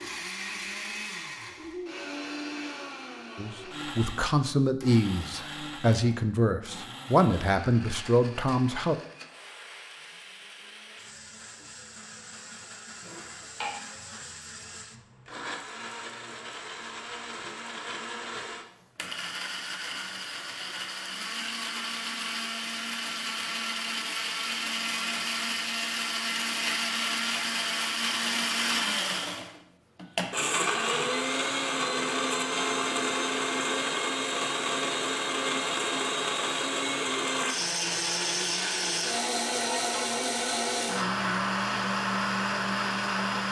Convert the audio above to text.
with consummate ease as he conversed. One, it happened, bestrode Tom's hut.